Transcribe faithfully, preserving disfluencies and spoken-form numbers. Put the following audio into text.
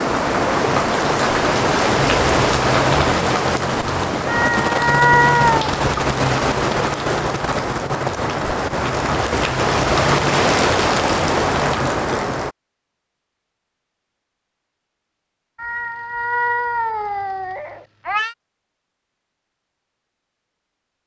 (no speech)